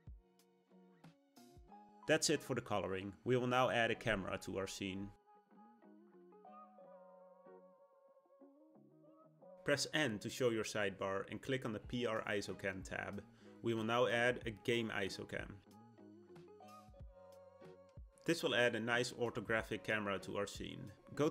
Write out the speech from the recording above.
That's it for the coloring. We will now add a camera to our scene. Press N to show your sidebar and click on the PR ISOCAM tab. We will now add a game ISOCAM. This will add a nice orthographic camera to our scene. Go